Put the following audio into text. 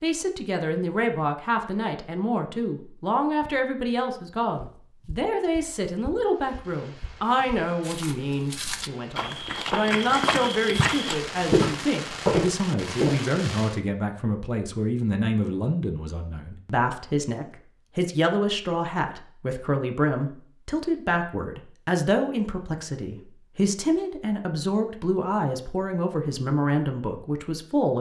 They sit together in the Rehbock half the night and more too, long after everybody else has gone. There they sit in the little back room. I know what you mean, he went on, but I am not so very stupid as you think. Besides, it would be very hard to get back from a place where even the name of London was unknown. Baffed his neck, his yellowish straw hat, with curly brim, tilted backward, as though in perplexity. His timid and absorbed blue eyes poring over his memorandum book, which was full